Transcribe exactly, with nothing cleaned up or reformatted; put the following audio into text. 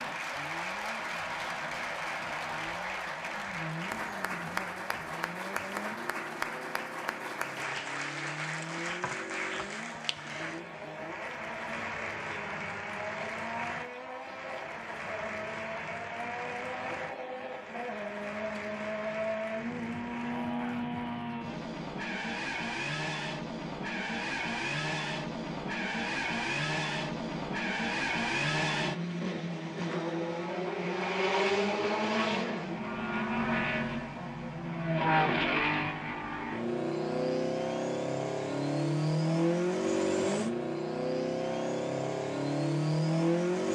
(no speech)